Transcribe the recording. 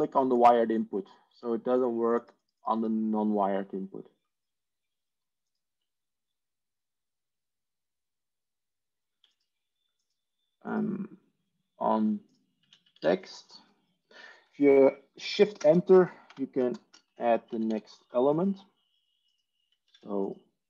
click on the wired input. So it doesn't work on the non-wired input. On text, if you shift enter, you can add the next element. So